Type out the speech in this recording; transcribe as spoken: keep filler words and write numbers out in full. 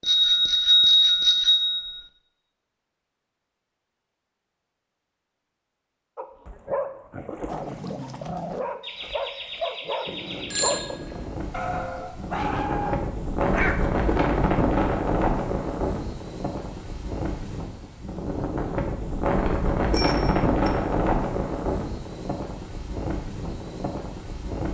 (no speech)